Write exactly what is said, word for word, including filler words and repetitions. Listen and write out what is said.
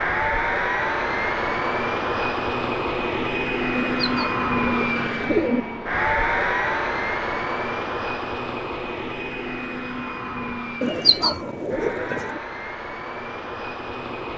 (no speech)